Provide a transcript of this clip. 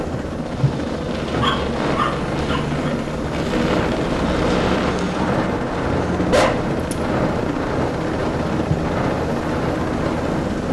(no speech)